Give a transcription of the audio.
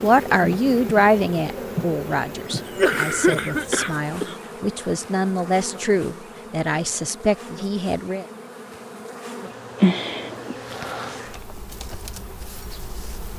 "What are you driving at, Bull Rogers?" I said with a smile, which was none the less true that I suspected he had read.